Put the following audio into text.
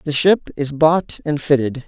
The ship is bought and fitted.